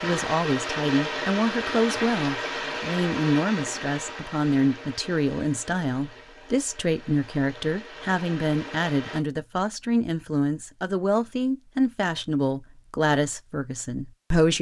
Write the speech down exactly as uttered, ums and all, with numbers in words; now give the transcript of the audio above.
who was always tidy and wore her clothes well, laying enormous stress upon their material and style. This trait in her character having been added under the fostering influence of the wealthy and fashionable Gladys Ferguson. Pose